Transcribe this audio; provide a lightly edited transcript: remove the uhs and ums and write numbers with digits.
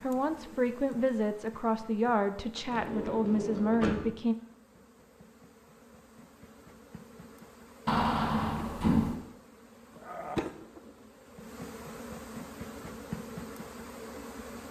Her once frequent visits across the yard to chat with old Mrs. Murray became